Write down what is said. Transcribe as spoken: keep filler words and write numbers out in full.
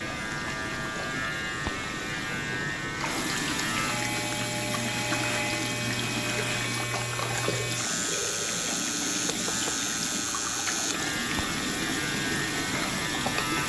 (no speech)